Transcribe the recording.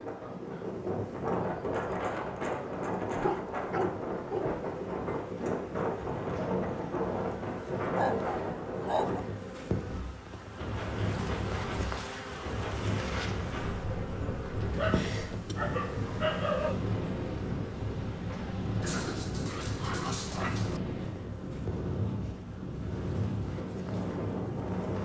(no speech)